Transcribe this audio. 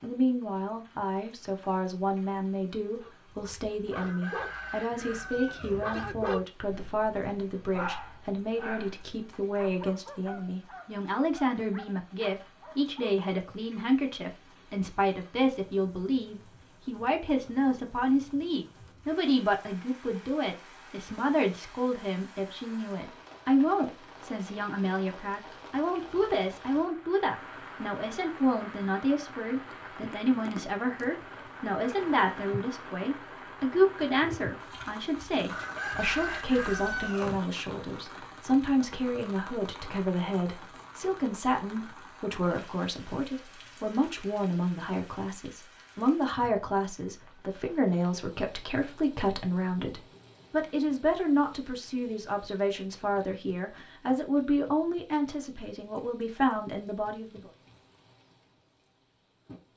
In the meanwhile, I, so far as one man may do, will stay the enemy." And as he spake he ran forward toward the farther end of the bridge, and made ready to keep the way against the enemy. Young Alexander B. Macgiff each day had a clean handkerchief. In spite of this, if you'll believe, he wiped his nose upon his sleeve. Nobody but a duke would do it. His mother'd scold him if she knew it. "I won't," says young Amelia Pratt. "I won't do this, I won't do that." Now isn't won't the naughtiest word that anyone has ever heard? Now isn't that the rudest way a goop could answer, I should say? A short cape was often worn on the shoulders, sometimes carrying a hood to cover the head. Silk and satin, which were of course imported, were much worn among the higher classes. Among the higher classes the fingernails were kept carefully cut and rounded. But it is better not to pursue these observations farther here, as it would be only anticipating what will be found in the body of the book.